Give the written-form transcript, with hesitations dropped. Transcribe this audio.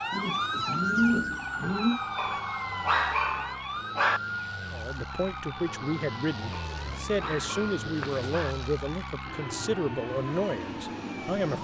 The point to which we had ridden, said as soon as we were alone with a look of considerable annoyance, "I am